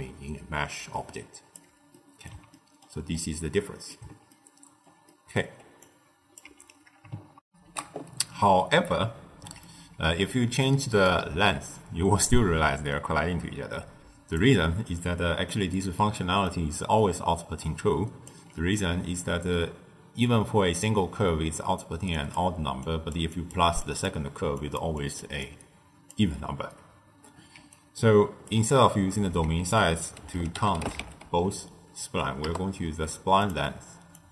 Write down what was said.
in a mesh object. Okay, so this is the difference. Okay. However, if you change the length, you will still realize they are colliding to each other. The reason is that actually this functionality is always outputting true. The reason is that even for a single curve, it's outputting an odd number, but if you plus the second curve, it's always an even number. So instead of using the domain size to count both spline, we're going to use the spline length